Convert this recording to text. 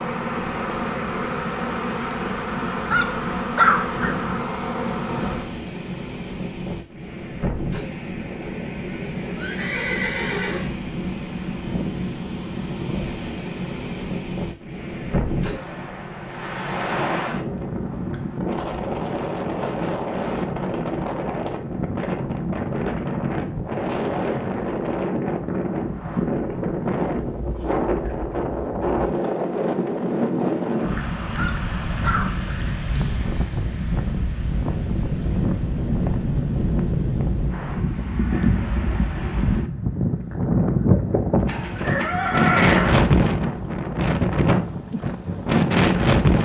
(no speech)